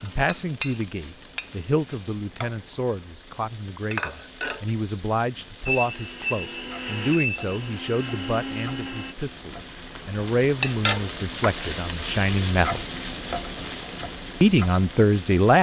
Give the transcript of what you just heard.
In passing through the gate, the hilt of the lieutenant's sword was caught in the grating, and he was obliged to pull off his cloak. In doing so, he showed the butt end of his pistols, and a ray of the moon was reflected on the shining metal. Meeting on Thursday last.